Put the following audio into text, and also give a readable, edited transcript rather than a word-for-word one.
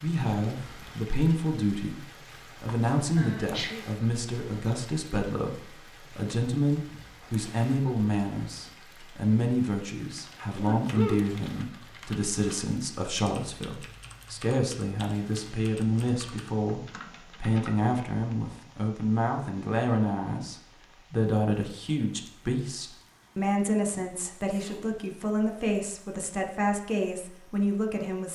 We have the painful duty of announcing the death of Mr. Augustus Bedloe, a gentleman whose amiable manners and many virtues have long endeared him to the citizens of Charlottesville. Scarcely had he disappeared in the mist before, panting after him with open mouth and glaring eyes, there darted a huge beast. Man's innocence, that he should look you full in the face with a steadfast gaze when you look at him with